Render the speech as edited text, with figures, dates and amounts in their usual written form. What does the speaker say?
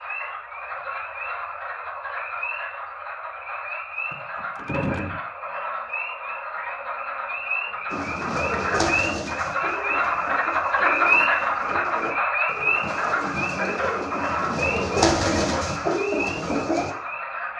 (no speech)